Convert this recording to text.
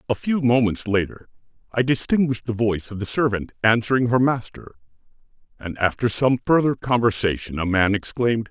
A few moments later, I distinguished the voice of the servant answering her master, and after some further conversation a man exclaimed,